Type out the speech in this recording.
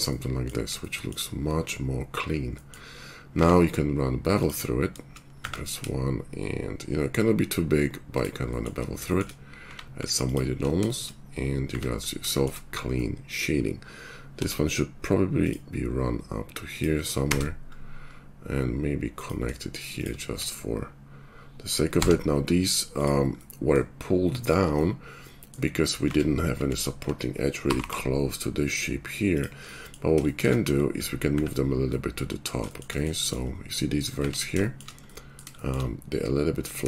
something like this, which looks much more clean. Now you can run bevel through it. Press 1, and it cannot be too big, but you can run a bevel through it. Add some weighted normals, and you got yourself clean shading. This one should probably be run up to here somewhere, and maybe connected here just for the sake of it. Now these were pulled down because we didn't have any supporting edge really close to this shape here. But what we can do is we can move them a little bit to the top. Okay, so you see these verts here, they're a little bit flat.